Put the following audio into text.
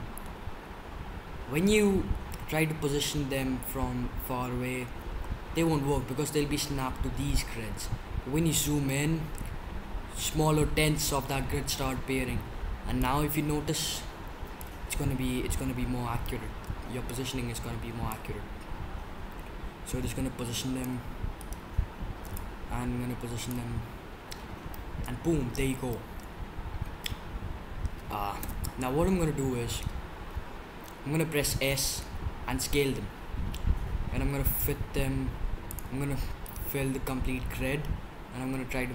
when you try to position them from far away, they won't work because they'll be snapped to these grids. When you zoom in, smaller tenths of that grid start appearing, and now if you notice, it's gonna be more accurate. Your positioning is gonna be more accurate. So I'm just gonna position them, and I'm gonna position them, and boom, there you go. Now what I'm gonna do is I'm gonna press S and scale them, and I'm gonna fit them. I'm gonna fill the complete grid, and I'm gonna try to